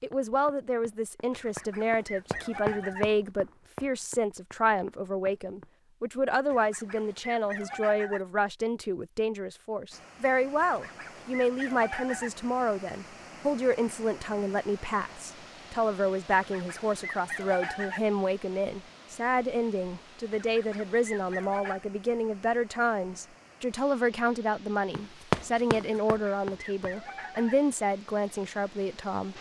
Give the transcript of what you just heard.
It was well that there was this interest of narrative to keep under the vague but fierce sense of triumph over Wakem, which would otherwise have been the channel his joy would have rushed into with dangerous force. Very well. You may leave my premises tomorrow, then. Hold your insolent tongue and let me pass. Tulliver was backing his horse across the road to hem Wakem in. Sad ending to the day that had risen on them all like a beginning of better times. Mr. Tulliver counted out the money, setting it in order on the table, and then said, glancing sharply at Tom,